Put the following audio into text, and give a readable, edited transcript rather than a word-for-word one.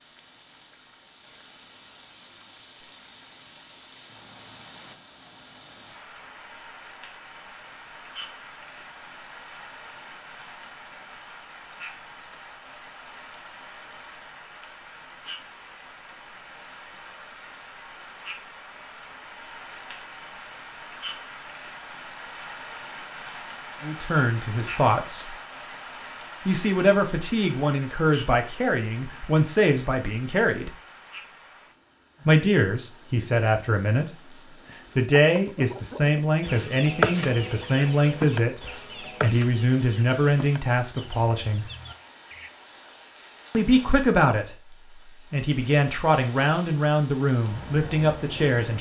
Return to his thoughts. You see, whatever fatigue one incurs by carrying, one saves by being carried. My dears, he said after a minute, the day is the same length as anything that is the same length as it, and he resumed his never-ending task of polishing. Be quick about it! And he began trotting round and round the room, lifting up the chairs and